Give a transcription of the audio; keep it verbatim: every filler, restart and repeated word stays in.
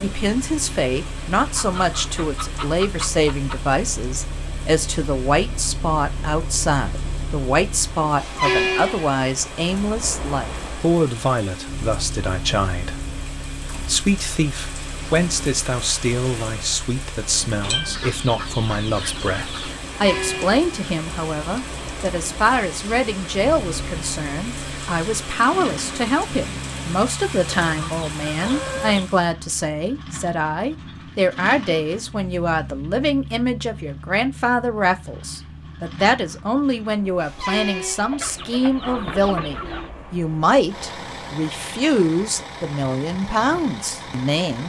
He pins his faith not so much to its labor-saving devices as to the white spot outside, the white spot of an otherwise aimless life. Poor violet, thus did I chide. Sweet thief, whence didst thou steal thy sweet that smells, if not from my love's breath? I explained to him, however, that as far as Reading jail was concerned, I was powerless to help him. Most of the time, old man, I am glad to say, said I, there are days when you are the living image of your grandfather Raffles, but that is only when you are planning some scheme of villainy. You might refuse the million pounds. Name